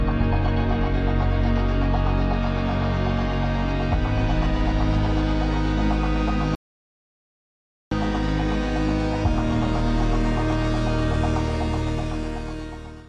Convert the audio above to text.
(no speech)